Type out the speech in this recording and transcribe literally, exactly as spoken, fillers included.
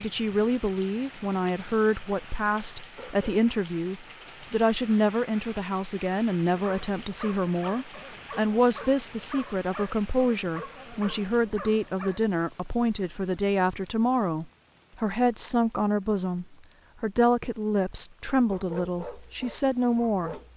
Did she really believe, when I had heard what passed at the interview, that I should never enter the house again and never attempt to see her more? And was this the secret of her composure when she heard the date of the dinner appointed for the day after tomorrow? Her head sunk on her bosom. Her delicate lips trembled a little. She said no more.